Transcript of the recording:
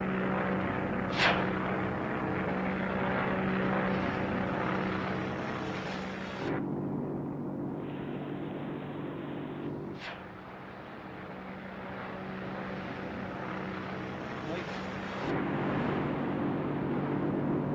(no speech)